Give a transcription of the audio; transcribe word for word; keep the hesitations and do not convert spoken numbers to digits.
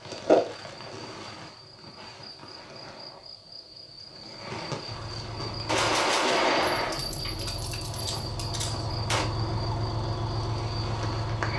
(no speech)